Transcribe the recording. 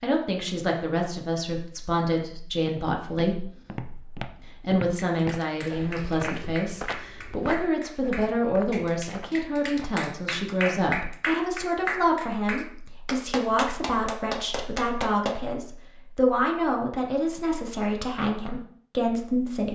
"I don't think she's like the rest of us," responded Jane thoughtfully, and with some anxiety in her pleasant face. "But whether it's for the better or the worse, I can't hardly tell till she grows up." "I have a sort of love for him, as he walks about wretched with that dog of his, though I know that it is necessary to hang him," Genzin said.